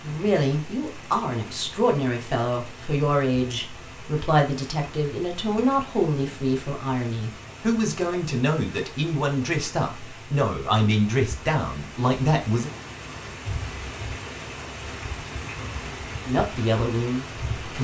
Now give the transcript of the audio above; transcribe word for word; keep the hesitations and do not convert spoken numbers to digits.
"Really, you are an extraordinary fellow, for your age," replied the detective, in a tone not wholly free from irony. "Who was going to know that anyone dressed up, no, I mean dressed down, like that was..." Up the Yellow Room.